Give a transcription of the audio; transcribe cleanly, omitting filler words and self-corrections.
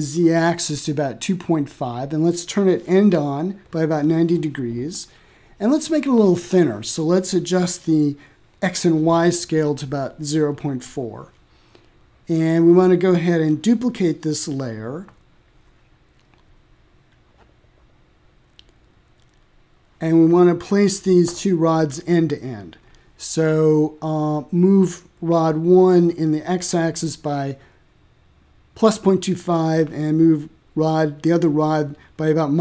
z-axis to about 2.5, and let's turn it end on by about 90 degrees. And let's make it a little thinner. So let's adjust the X and Y scale to about 0.4. And we want to go ahead and duplicate this layer. And we want to place these two rods end to end. So move rod 1 in the x-axis by plus 0.25 and move the other rod by about